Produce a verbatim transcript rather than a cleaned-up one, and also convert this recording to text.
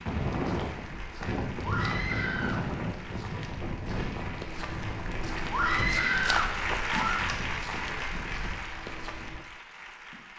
(no speech)